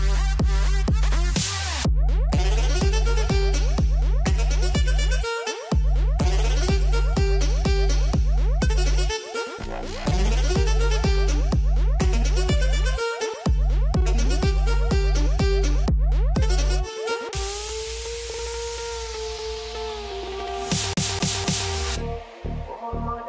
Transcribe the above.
(no speech)